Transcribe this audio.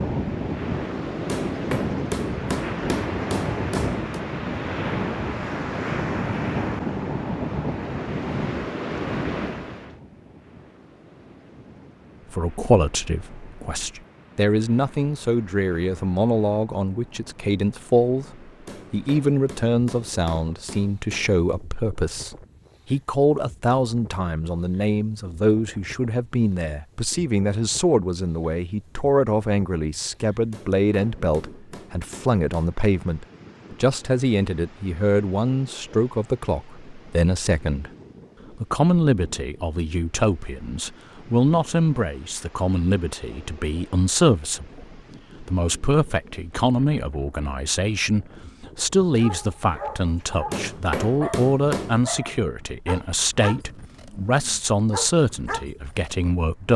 For a qualitative question. There is nothing so dreary as a monologue on which its cadence falls. The even returns of sound seem to show a purpose. He called 1,000 times on the names of those who should have been there. Perceiving that his sword was in the way, he tore it off angrily, scabbard, blade, and belt, and flung it on the pavement. Just as he entered it, he heard one stroke of the clock, then a second. The common liberty of the utopians will not embrace the common liberty to be unserviceable. The most perfect economy of organisation still leaves the fact untouched that all order and security in a state rests on the certainty of getting work done.